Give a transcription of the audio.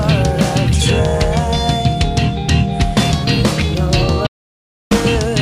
(no speech)